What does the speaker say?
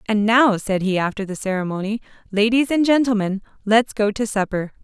"And now," said he after the ceremony, "ladies and gentlemen, let's go to supper."